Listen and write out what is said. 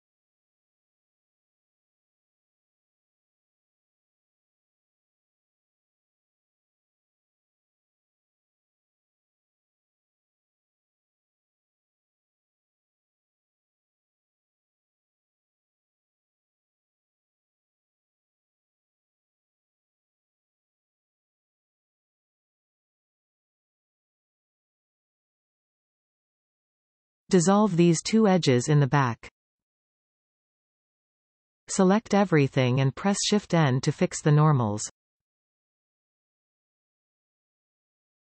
Dissolve these two edges in the back. Select everything and press Shift-N to fix the normals.